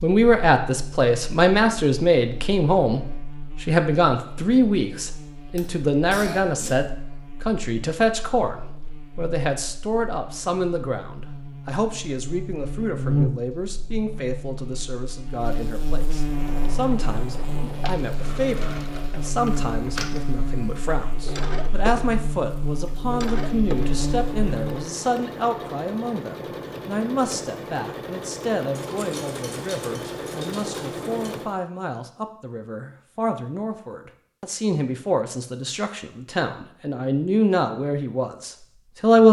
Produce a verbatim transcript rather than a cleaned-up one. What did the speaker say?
When we were at this place, my master's maid came home. She had been gone three weeks into the Narragansett country to fetch corn, where they had stored up some in the ground. I hope she is reaping the fruit of her good labors, being faithful to the service of God in her place. Sometimes I met with favor, and sometimes with nothing but frowns. But as my foot was upon the canoe to step in, there was a sudden outcry among them, and I must step back, and instead of going over the river, I must go four or five miles up the river, farther northward. I had not seen him before since the destruction of the town, and I knew not where he was, till I was